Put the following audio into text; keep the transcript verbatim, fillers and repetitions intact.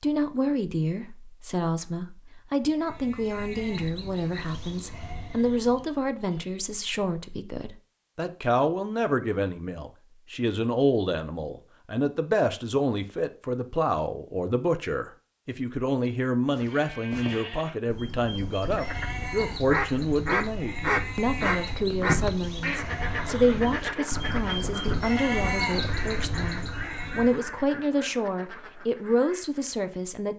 "Do not worry, dear," said Ozma. "I do not think we are in danger, whatever happens, and the result of our adventures is sure to be good." "That cow will never give any milk. She is an old animal, and at the best is only fit for the plow or the butcher. If you could only hear money rattling in your pocket every time you got up, your fortune would be made." Nothing of Coo ee oh's submarines, so they watched with surprise as the underwater boat approached them. When it was quite near the shore, it rose to the surface and the